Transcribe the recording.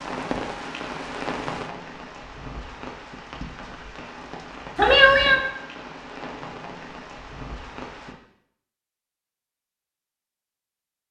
(no speech)